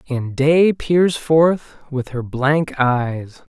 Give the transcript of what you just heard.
And day peers forth with her blank eyes.